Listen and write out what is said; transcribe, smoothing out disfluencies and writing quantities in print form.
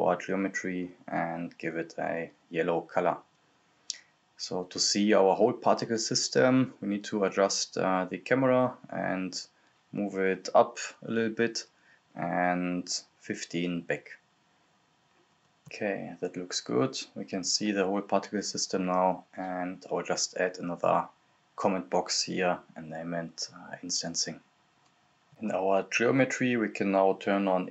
for our geometry and give it a yellow color. So to see our whole particle system, we need to adjust the camera and move it up a little bit and 15 back. Okay, that looks good. We can see the whole particle system now, and I'll just add another comment box here and name it instancing. In our geometry, we can now turn on